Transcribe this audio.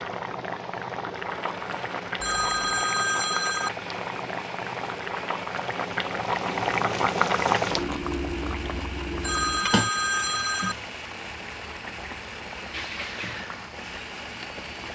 (no speech)